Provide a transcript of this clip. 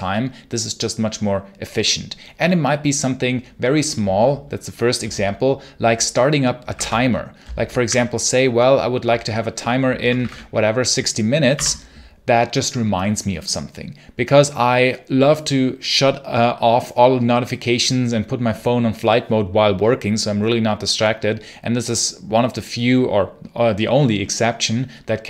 time, this is just much more efficient. And it might be something very small. That's the first example, like starting up a timer. Like for example, say, well, I would like to have a timer in whatever 60 minutes. That just reminds me of something, because I love to shut off all notifications and put my phone on flight mode while working, so I'm really not distracted. And this is one of the few, or the only exception that